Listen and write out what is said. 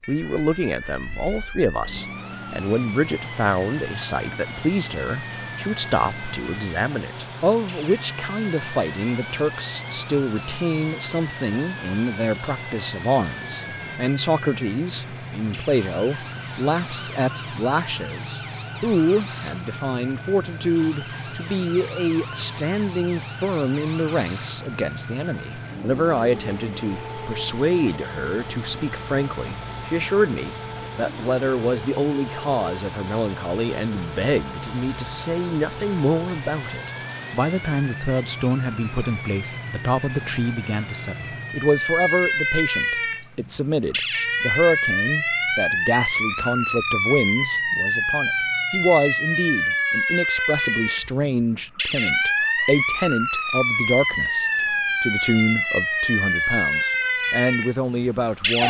We were looking at them, all three of us, and when Bridget found a sight that pleased her, she would stop to examine it. Of which kind of fighting the Turks still retain something in their practice of arms, and Socrates, in Plato, laughs at Laches, who had defined fortitude to be a standing firm in the ranks against the enemy. Whenever I attempted to persuade her to speak frankly, she assured me that the letter was the only cause of her melancholy, and begged me to say nothing more about it. By the time the third stone had been put in place, the top of the tree began to settle. It was forever the patient. It submitted. The hurricane, that ghastly conflict of winds, was upon it. He was, indeed, an inexpressibly strange tenant, a tenant of the darkness, to the tune of £200, and with only about 1